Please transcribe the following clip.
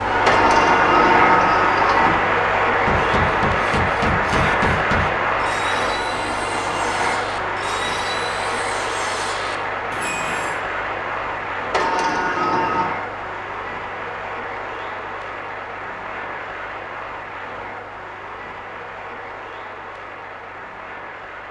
(no speech)